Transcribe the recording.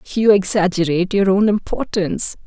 You exaggerate your own importance.